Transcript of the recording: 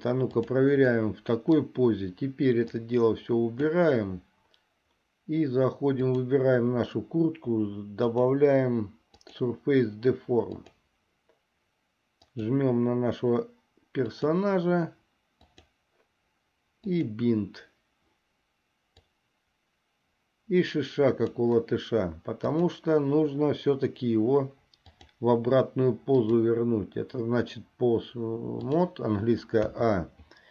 А ну-ка проверяем в такой позе. Теперь это дело все убираем. И заходим, выбираем нашу куртку, добавляем Surface Deform. Жмем на нашего персонажа и бинт. И шиша, как у латыша. Потому что нужно все-таки его в обратную позу вернуть. Это значит pose мод, английское А.